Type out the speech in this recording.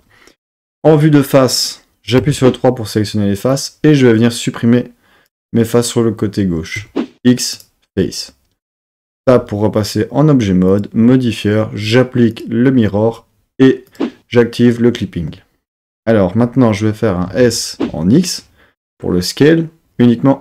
En vue de face, j'appuie sur le 3 pour sélectionner les faces et je vais venir supprimer mes faces sur le côté gauche. X, face. Tab pour repasser en objet mode, modifieur, j'applique le mirror et j'active le clipping. Alors maintenant je vais faire un S en X pour le scale uniquement